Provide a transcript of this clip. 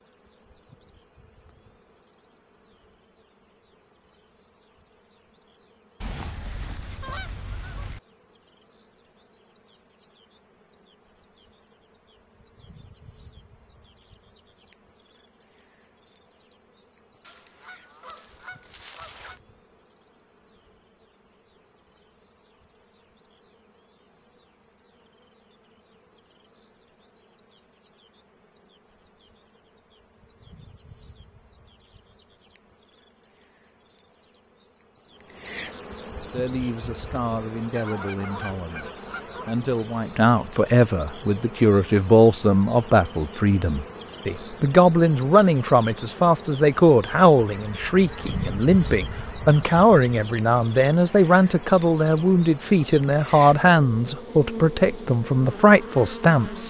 There leaves a scar of indelible intolerance, until wiped out forever with the curative balsam of baffled freedom. The goblins running from it as fast as they could, howling and shrieking and limping, and cowering every now and then as they ran to cuddle their wounded feet in their hard hands, or to protect them from the frightful stamps